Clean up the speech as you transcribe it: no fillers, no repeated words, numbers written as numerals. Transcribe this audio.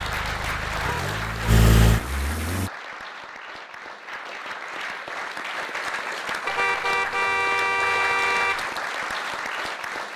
(no speech)